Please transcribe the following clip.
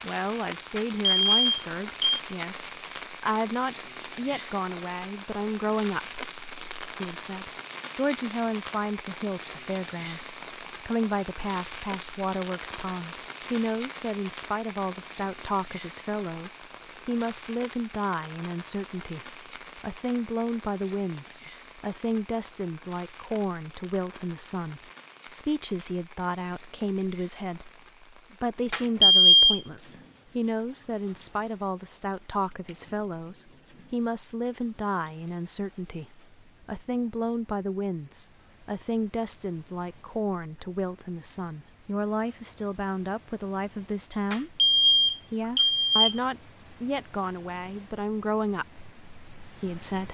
Well, I've stayed here in Winesburg, yes. I've not yet gone away, but I'm growing up, he had said. George and Helen climbed the hill to the fairground, coming by the path past Waterworks Pond. He knows that in spite of all the stout talk of his fellows, he must live and die in uncertainty, a thing blown by the winds, a thing destined like corn to wilt in the sun. Speeches he had thought out came into his head, but they seemed utterly pointless. He knows that in spite of all the stout talk of his fellows, he must live and die in uncertainty, a thing blown by the winds, a thing destined like corn to wilt in the sun. Your life is still bound up with the life of this town? He asked. I have not yet gone away, but I'm growing up, he had said.